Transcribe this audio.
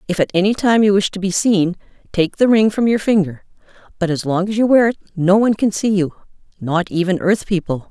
If at any time you wish to be seen, take the ring from your finger. But as long as you wear it, no one can see you, not even Earth people.